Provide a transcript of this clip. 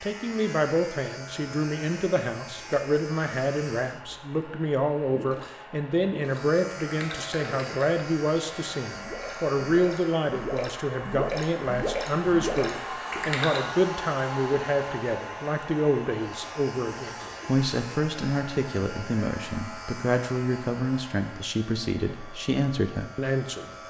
Taking me by both hands, she drew me into the house, got rid of my hat and wraps, looked me all over, and then in a breath began to say how glad he was to see me, what a real delight it was to have got me at last under his roof, and what a good time we would have together, like the old days over again. Moist at first inarticulate with emotion, but gradually recovering strength as she proceeded, she answered him.